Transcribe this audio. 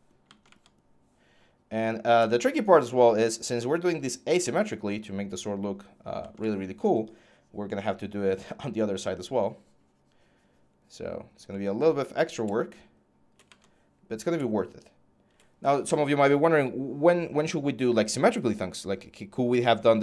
And the tricky part as well is, since we're doing this asymmetrically to make the sword look really, really cool, we're going to have to do it on the other side as well. So it's going to be a little bit of extra work, but it's going to be worth it. Now, some of you might be wondering, when should we do like symmetrically things? Like, could we have done